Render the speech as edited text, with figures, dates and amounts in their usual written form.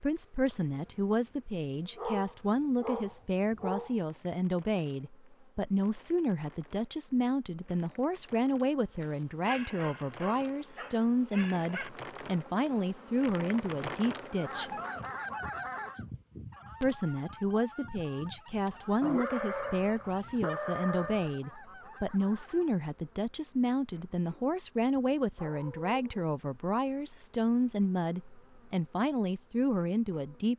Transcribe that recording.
Prince Percinet, who was the page, cast one look at his fair Graciosa and obeyed. But no sooner had the Duchess mounted than the horse ran away with her and dragged her over briars, stones, and mud, and finally threw her into a deep ditch. Percinet, who was the page, cast one look at his fair Graciosa and obeyed. But no sooner had the Duchess mounted than the horse ran away with her and dragged her over briars, stones, and mud, and finally threw her into a deep